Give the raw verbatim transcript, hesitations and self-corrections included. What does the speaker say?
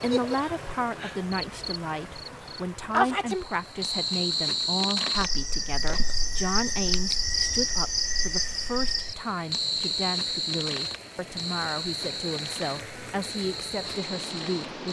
In the latter part of the Night's Delight, when time and practice had made them all happy together, John Ames stood up for the first time to dance with Lily. For tomorrow, he said to himself, as he accepted her salute with